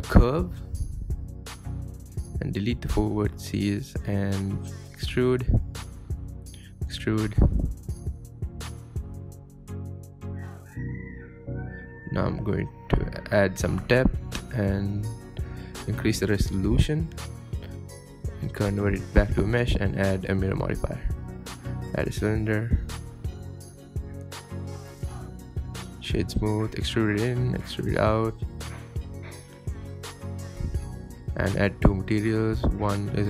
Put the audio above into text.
curve and delete the 4 vertices and extrude. Now I'm going to add some depth and increase the resolution and convert it back to a mesh and add a mirror modifier. Add a cylinder, shade smooth, extrude it in, extrude it out, and add 2 materials. One is